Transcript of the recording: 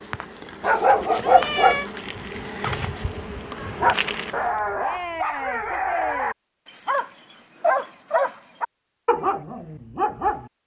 (no speech)